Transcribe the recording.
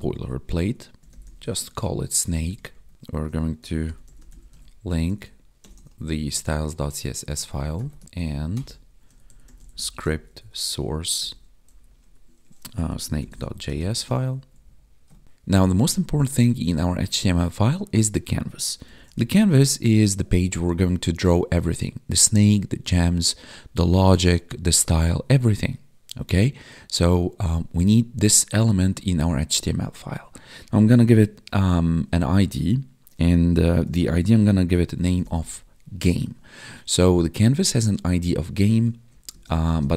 boilerplate. Just call it snake. We're going to link the styles.css file and script source snake.js file. Now the most important thing in our HTML file is the canvas. The canvas is the page where we're going to draw everything, the snake, the gems, the logic, the style, everything. Okay, so we need this element in our HTML file. Now I'm gonna give it an ID, and the ID I'm gonna give it a name of game. So the canvas has an ID of game, but